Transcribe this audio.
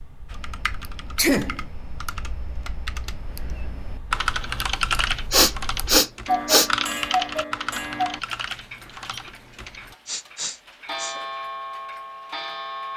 (no speech)